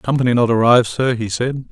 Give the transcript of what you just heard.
"Company not arrived, sir," he said.